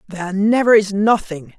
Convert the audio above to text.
There never is nothing.